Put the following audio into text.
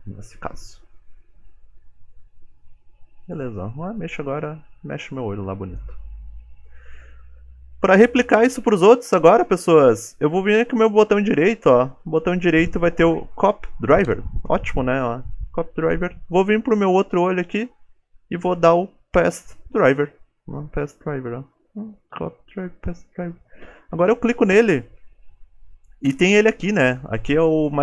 nesse caso. Beleza, mexe agora, mexe meu olho lá bonito. Para replicar isso para os outros agora, pessoas, eu vou vir aqui no meu botão direito, ó. O botão direito vai ter o Copy Driver. Ótimo, né? Ó. Copy Driver. Vou vir para o meu outro olho aqui e vou dar o Path Driver. Path Driver, ó. Copy Driver, Path Driver. Agora eu clico nele e tem ele aqui, né? Aqui é o